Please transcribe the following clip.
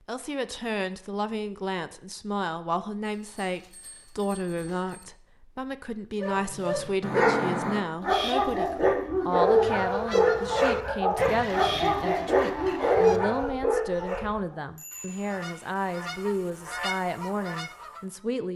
Elsie returned the loving glance and smile while her namesake daughter remarked, "Mama couldn't be nicer or sweeter than she is now. Nobody could." All the cattle and the sheep came together to eat and to drink, and the little man stood and counted them. And hair in his eyes blue as the sky at morning, and sweetly